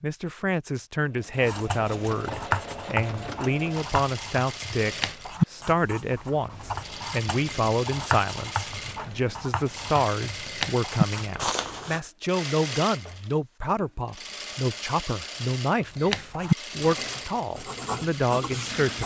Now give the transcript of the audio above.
Mr. Francis turned his head without a word, and, leaning upon a stout stick, started at once, and we followed in silence, just as the stars were coming out. "Mass Joe no gun, no powder puff, no chopper, no knife, no fight work 'tall," the dog insisted.